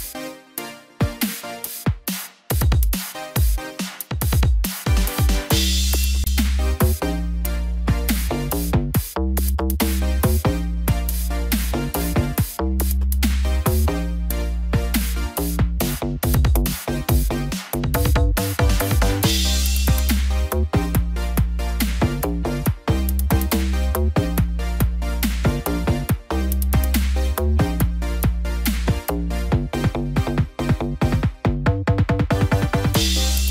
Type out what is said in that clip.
(no speech)